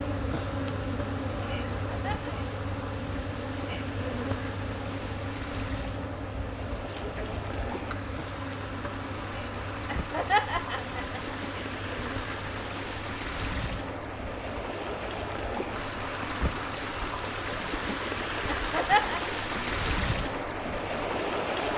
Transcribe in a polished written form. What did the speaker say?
(no speech)